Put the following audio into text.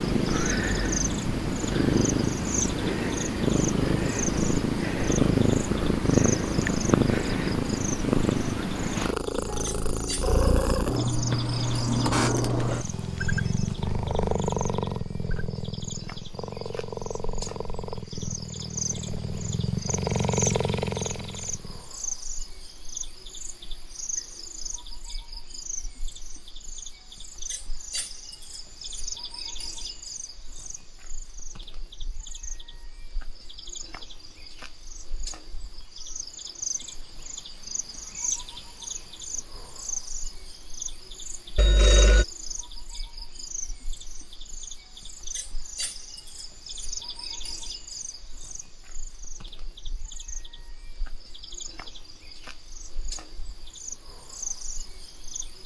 (no speech)